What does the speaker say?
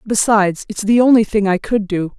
Besides, it's the only thing I could do.